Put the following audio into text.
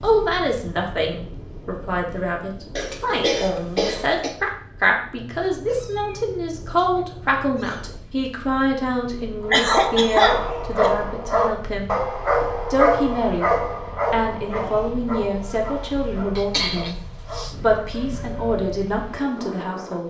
"Oh, that is nothing," replied the rabbit. "I only said 'Crack, crack' because this mountain is called Crackle Mountain." He cried out in great fear to the rabbit to help him. So he married, and in the following year several children were born to him. But peace and order did not come to the household.